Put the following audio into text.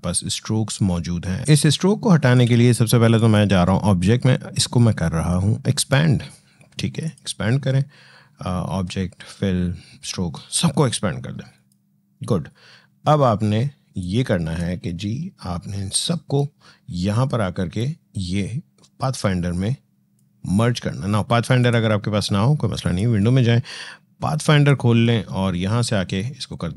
पास strokes मौजूद हैं। इस स्ट्रोक को हटाने के लिए सबसे पहले तो मैं जा रहा हूँ ऑब्जेक्ट में, इसको मैं कर रहा हूँ एक्सपैंड। ठीक है, एक्सपैंड करें, ऑब्जेक्ट, फिल, स्ट्रोक, सबको एक्सपैंड कर दें। गुड। अब आपने ये करना है कि जी आपने सबको यहाँ पर आकर के ये पाथफाइंडर में मर्ज करना ना। पाथफाइंडर अगर आपके पास ना हो कोई मसला नहीं, विंडो में जाएं, पाथफाइंडर खोल लें और यहाँ से आके इसको कर